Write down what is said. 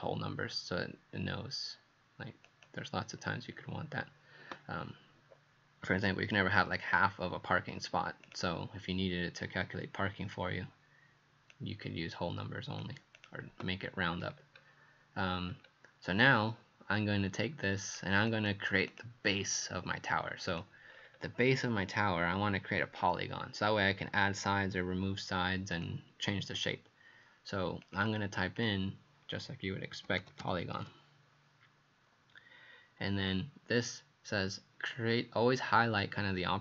whole numbers so it knows, like, there's lots of times you could want that. For example, you can never have like half of a parking spot, so if you needed it to calculate parking for you, you could use whole numbers only, or make it round up. So now I'm going to take this and I'm going to create the base of my tower. So the base of my tower, I want to create a polygon, so that way I can add sides or remove sides and change the shape. So I'm going to type in, just like you would expect, polygon, and then this says create, always highlight kind of the